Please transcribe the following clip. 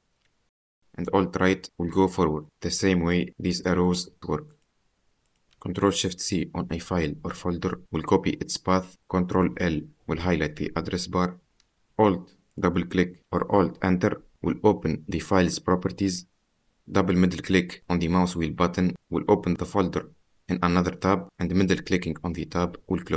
and Alt right will go forward the same way these arrows work. Ctrl-Shift-C on a file or folder will copy its path. Ctrl-L will highlight the address bar. Alt double-click or Alt-Enter will open the file's properties. Double middle-click on the mouse wheel button will open the folder in another tab, and middle-clicking on the tab will close.